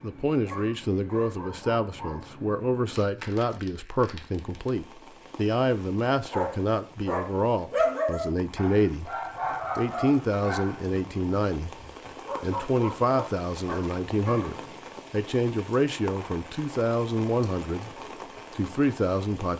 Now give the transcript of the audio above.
The point is reached in the growth of establishments where oversight cannot be as perfect and complete. The eye of the master cannot be over all, as in 1880, 18,000 in 1890, and 25,000 in 1900, a change of ratio from 2,100 to 3,000 population.